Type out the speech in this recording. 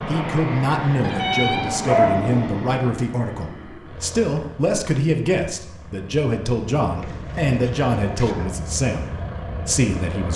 He could not know that Joe had discovered in him the writer of the article. Still, less could he have guessed that Joe had told John, and that John had told Mrs. Sam. Seeing that he was